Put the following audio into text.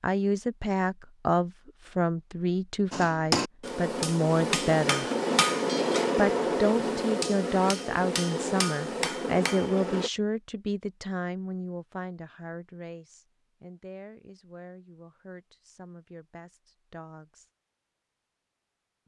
I use a pack of from 3 to 5, but the more the better. But don't take your dogs out in summer, as it will be sure to be the time when you will find a hard race, and there is where you will hurt some of your best dogs.